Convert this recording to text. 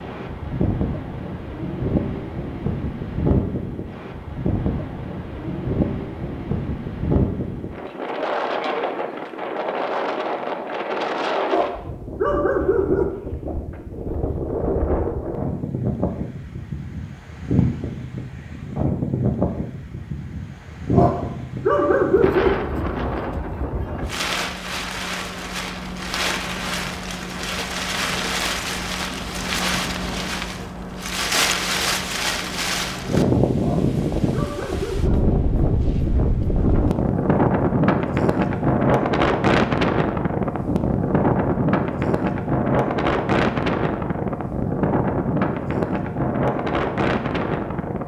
(no speech)